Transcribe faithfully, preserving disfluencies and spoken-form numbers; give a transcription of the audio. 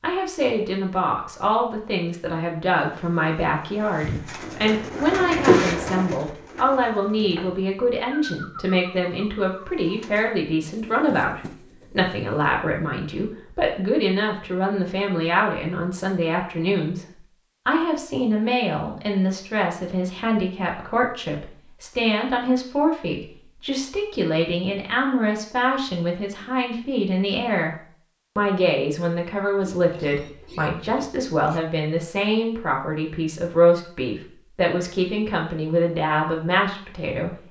I have saved in a box all the things that I have dug from my back yard, and when I have them assembled, all I will need will be a good engine to make them into a pretty fairly decent runabout. Nothing elaborate, mind you, but good enough to run the family out in on Sunday afternoons. I have seen a male, in the stress of his handicapped courtship, stand on his fore feet, gesticulating in amorous fashion with his hind feet in the air. My gaze, when the cover was lifted, might just as well have been the same property piece of roast beef that was keeping company with a dab of mashed potato